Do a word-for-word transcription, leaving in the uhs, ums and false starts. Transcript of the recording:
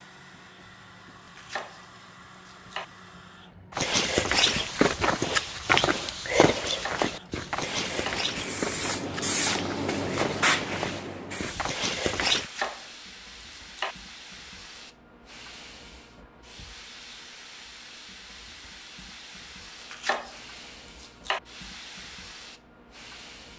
(no speech)